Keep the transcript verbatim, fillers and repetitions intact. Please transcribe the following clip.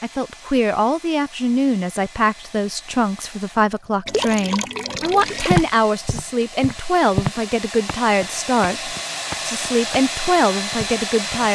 I felt queer all the afternoon as I packed those trunks for the five o'clock train. I want ten hours to sleep and twelve if I get a good tired start. To sleep and twelve if I get a good tired